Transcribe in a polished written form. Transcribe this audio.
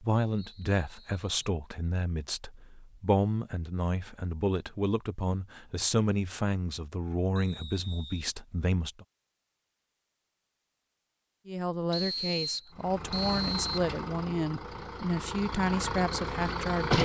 violent death ever stalked in their midst. Bomb and knife and bullet were looked upon as so many fangs of the roaring abysmal beast. They must die. He held a leather case, all torn and split at one end, and a few tiny scraps of half-charred paper.